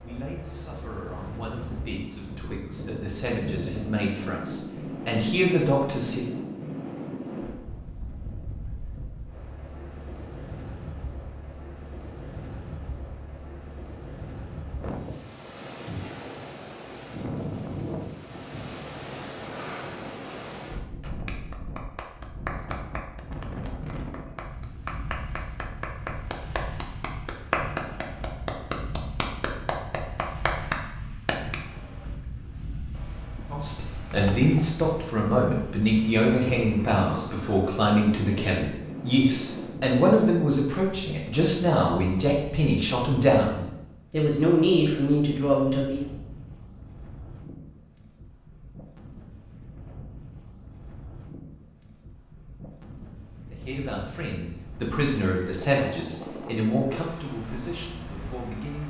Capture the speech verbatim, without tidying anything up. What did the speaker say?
We laid the sufferer on one of the beds of twigs that the savages had made for us, and here the doctor said, and then stopped for a moment beneath the overhanging boughs before climbing to the cabin. Yes, and one of them was approaching it just now when Jack Penny shot him down. There was no need for me to draw Utapi. The head of our friend, the prisoner of the savages, in a more comfortable position before beginning